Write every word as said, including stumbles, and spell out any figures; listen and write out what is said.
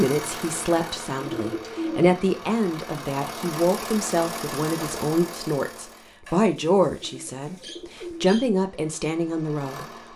minutes he slept soundly, and at the end of that he woke himself with one of his own snorts. "By George," he said, jumping up and standing on the rug.